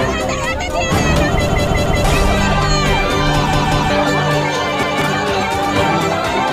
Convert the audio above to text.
(no speech)